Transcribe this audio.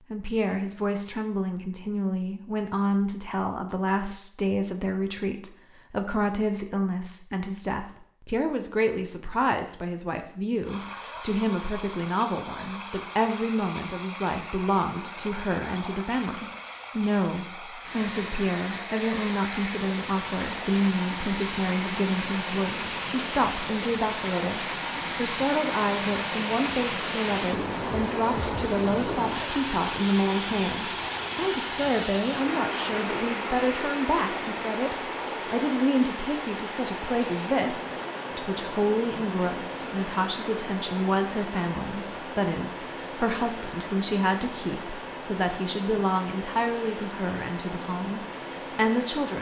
And Pierre, his voice trembling continually, went on to tell of the last days of their retreat, of Karativ's illness and his death. Pierre was greatly surprised by his wife's view, to him a perfectly novel one, but every moment of his life belonged to her and to the family. No, answered Pierre, evidently not considering awkward the meaning Princess Mary had given to his words. She stopped and drew back a little. Her startled eyes went from one face to another, and dropped to the low-stopped teapot in the man's hands. I declare, Bay, I'm not sure but we'd better turn back, he fretted. I didn't mean to take you to such a place as this. To which wholly engrossed Natasha's attention was her family, that is, her husband whom she had to keep, so that he should belong entirely to her and to the home, and the children